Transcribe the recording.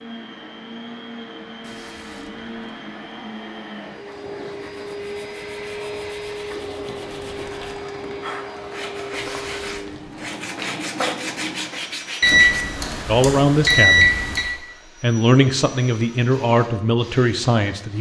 All around this cabin, and learning something of the inner art of military science that he